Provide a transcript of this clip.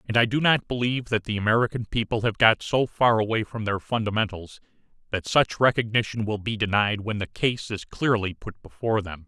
And I do not believe that the American people have got so far away from their fundamentals that such recognition will be denied when the case is clearly put before them.